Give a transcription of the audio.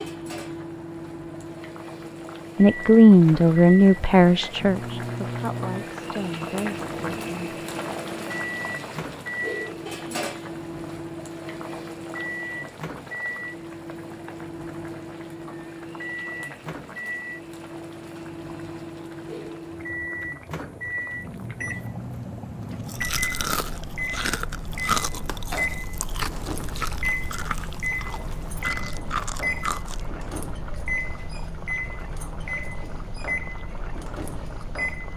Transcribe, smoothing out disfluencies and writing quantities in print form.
and it gleamed over a new parish church with cut-like stone very slightly.